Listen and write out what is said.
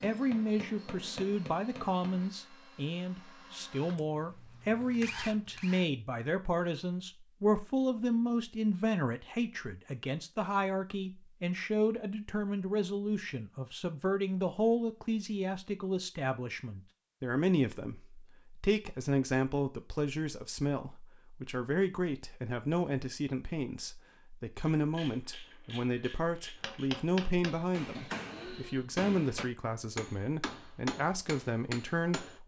every measure pursued by the Commons, and, still more, every attempt made by their partisans, were full of the most inveterate hatred against the hierarchy, and showed a determined resolution of subverting the whole ecclesiastical establishment. There are many of them. Take as an example the pleasures of smell, which are very great and have no antecedent pains. They come in a moment, and when they depart, leave no pain behind them. If you examine the 3 classes of men, and ask of them in turn